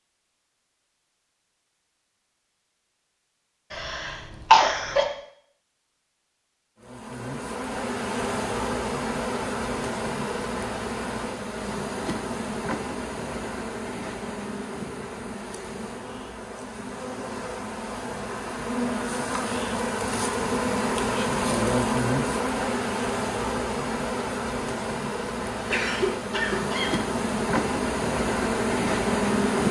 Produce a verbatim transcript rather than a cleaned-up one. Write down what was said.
(no speech)